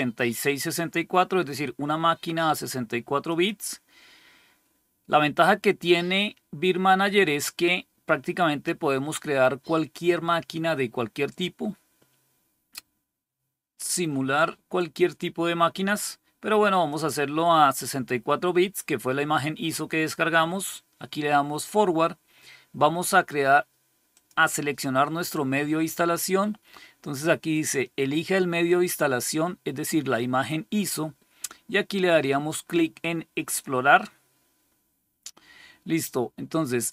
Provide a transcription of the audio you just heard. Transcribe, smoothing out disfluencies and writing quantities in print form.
3664, es decir, una máquina a 64 bits. La ventaja que tiene Beer Manager es que prácticamente podemos crear cualquier máquina de cualquier tipo, simular cualquier tipo de máquinas, pero bueno, vamos a hacerlo a 64 bits, que fue la imagen ISO que descargamos. Aquí le damos forward, vamos a seleccionar nuestro medio de instalación. Entonces aquí dice elija el medio de instalación, es decir, la imagen ISO, y aquí le daríamos clic en explorar. Listo, entonces